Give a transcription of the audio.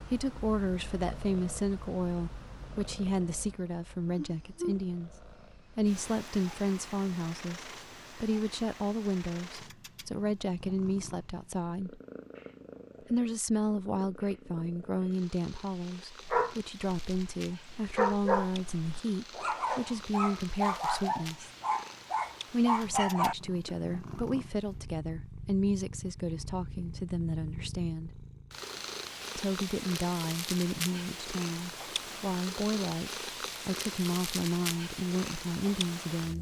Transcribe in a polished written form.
He took orders for that famous Seneca oil, which he had the secret of from Red Jacket's Indians, and he slept in friends' farmhouses, but he would shut all the windows, so Red Jacket and me slept outside. And there's a smell of wild grapevine growing in damp hollows, which you drop into after long rides in the heat, which is beyond compare for sweetness. We never said much to each other, but we fiddled together, and music's as good as talking to them that understand. Toby didn't die the minute he reached town. Why, boy-like, I took him off my mind and went with my Indians again.